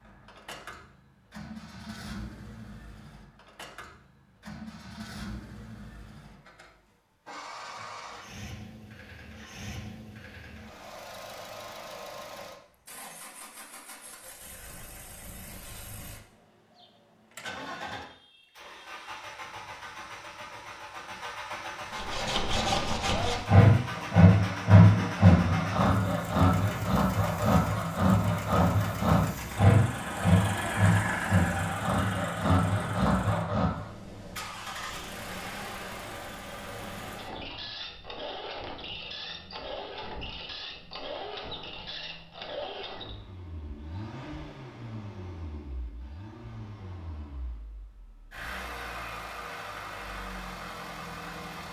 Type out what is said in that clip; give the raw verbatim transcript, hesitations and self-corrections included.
(no speech)